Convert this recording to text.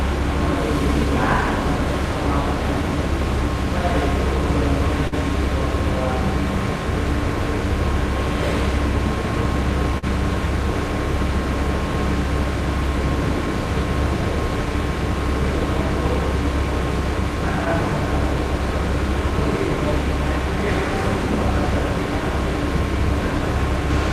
(no speech)